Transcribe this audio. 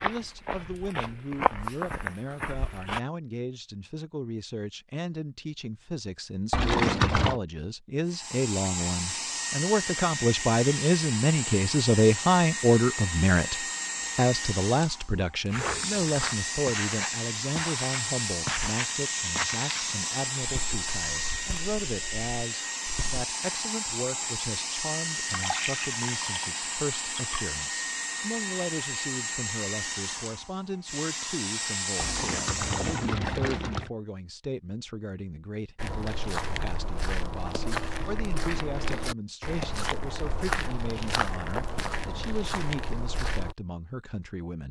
A list of the women who in Europe and America are now engaged in physical research and in teaching physics in schools and colleges is a long one, and the work accomplished by them is in many cases of a high order of merit. As to the last production, no less an authority than Alexander von Humboldt pronounced it an exact and admirable treatise, and wrote of it as that excellent work which has charmed and instructed me since its first appearance. Among the letters received from her illustrious correspondents were two from Voltaire. It may be inferred from the foregoing statements regarding the great intellectual capacity of Lavoisier, or the enthusiastic demonstrations that were so frequently made in her honor, that she was unique in this respect among her countrywomen.